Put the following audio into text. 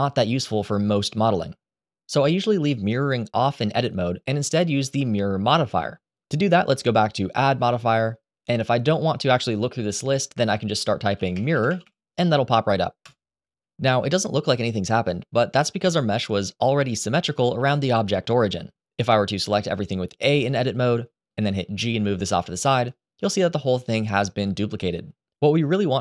not that useful for most modeling. So I usually leave mirroring off in edit mode and instead use the mirror modifier. To do that, let's go back to add modifier. And if I don't want to actually look through this list, then I can just start typing mirror and that'll pop right up. Now, it doesn't look like anything's happened, but that's because our mesh was already symmetrical around the object origin. If I were to select everything with A in edit mode and then hit G and move this off to the side, you'll see that the whole thing has been duplicated. What we really want